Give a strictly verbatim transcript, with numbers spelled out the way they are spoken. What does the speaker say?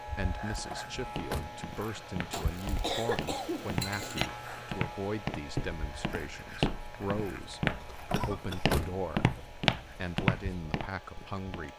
and Missus Sheffield to burst into a new quarrel when Matthew, to avoid these demonstrations, rose, opened the door, and let in the pack of hungry